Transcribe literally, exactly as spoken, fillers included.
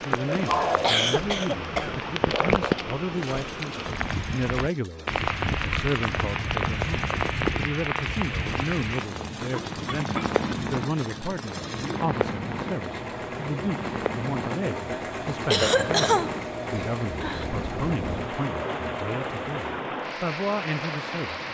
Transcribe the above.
Renee, whenever we leave, the group returns to elderly white houses near a regular hour. The servant calls to take them home. It is at a casino with no noblemen there to prevent it, because one of his partners is an officer in the service of the Duke of Monterey, the Spanish ambassador. The governor is postponing his appointment from day to day. Bavois entered the service